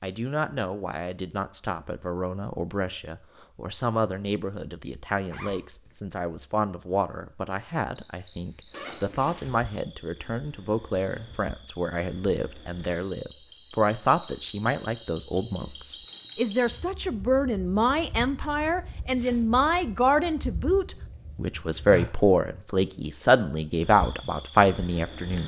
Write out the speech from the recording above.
I do not know why I did not stop at Verona or Brescia, or some other neighborhood of the Italian lakes, since I was fond of water, but I had, I think, the thought in my head to return to Vauclaire in France, where I had lived and there live, for I thought that she might like those old monks. Is there such a bird in my empire, and in my garden to boot? Which was very poor, and Flaky suddenly gave out about 5 in the afternoon.